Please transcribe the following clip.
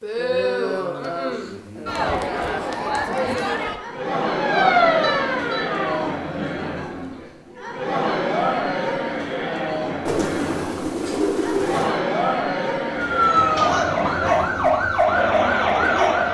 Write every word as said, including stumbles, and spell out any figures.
Boo. Mm-mm.